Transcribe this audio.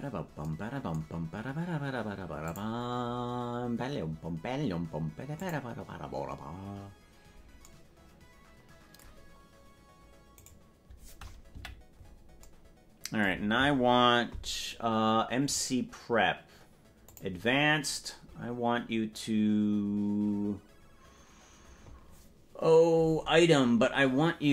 Hello, alright, and I want MC Prep. Advanced, I want you to... Oh, item, but I want you...